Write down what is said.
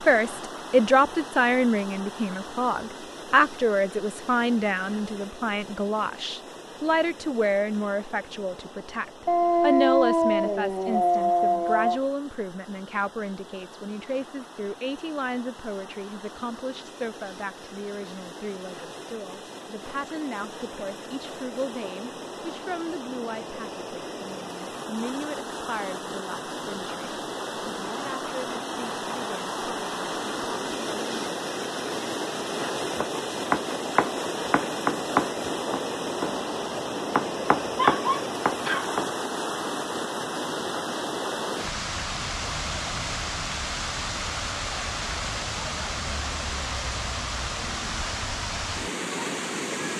First, it dropped its iron ring and became a clog. Afterwards, it was fined down into the pliant galosh, lighter to wear and more effectual to protect. A no less manifest instance of gradual improvement than Cowper indicates when he traces through 80 lines of poetry his accomplished sofa back to the original three-legged stool. The paten now supports each frugal dame, which from the blue-white packet takes the name. The minuet expired for the last century. Long after it had ceased to begin,